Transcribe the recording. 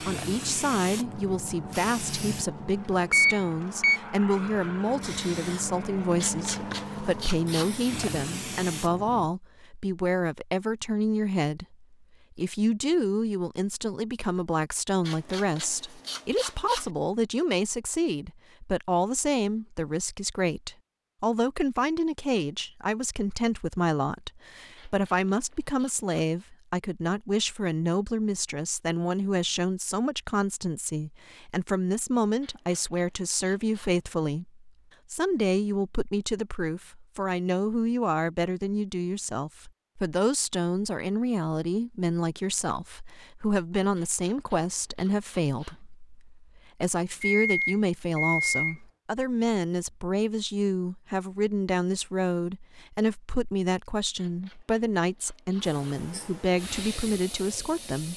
On each side, you will see vast heaps of big black stones, and will hear a multitude of insulting voices. But pay no heed to them, and above all, beware of ever turning your head. If you do, you will instantly become a black stone like the rest. It is possible that you may succeed, but all the same, the risk is great. Although confined in a cage, I was content with my lot. But if I must become a slave, I could not wish for a nobler mistress than one who has shown so much constancy, and from this moment I swear to serve you faithfully. Some day you will put me to the proof, for I know who you are better than you do yourself. For those stones are in reality men like yourself, who have been on the same quest and have failed. As I fear that you may fail also. Other men as brave as you have ridden down this road, and have put me that question by the knights and gentlemen who begged to be permitted to escort them.